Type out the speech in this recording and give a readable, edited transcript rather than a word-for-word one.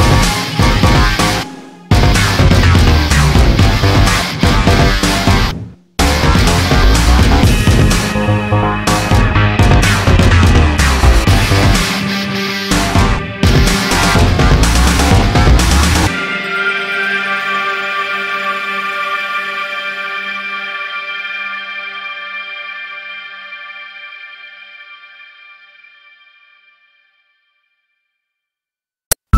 (no speech)